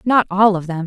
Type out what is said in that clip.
Not all of them.